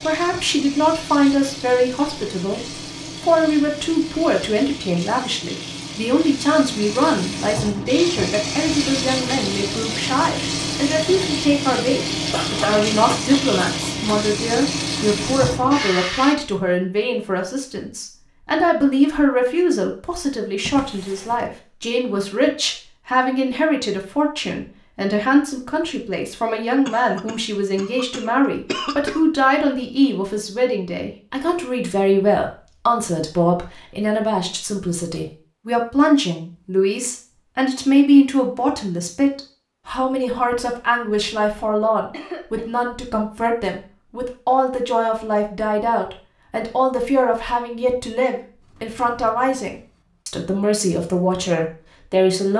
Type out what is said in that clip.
Perhaps she did not find us very hospitable, for we were too poor to entertain lavishly. The only chance we run lies in the danger that eligible young men may prove shy and refuse to take our bait. But are we not diplomats, mother dear? Your poor father applied to her in vain for assistance, and I believe her refusal positively shortened his life. Jane was rich, having inherited a fortune and a handsome country place from a young man whom she was engaged to marry, but who died on the eve of his wedding day. "I can't read very well," answered Bob in unabashed simplicity. "We are plunging, Louise, and it may be into a bottomless pit. How many hearts of anguish lie forlorn, with none to comfort them, with all the joy of life died out, and all the fear of having yet to live in front arising. At the mercy of the watcher, there is alone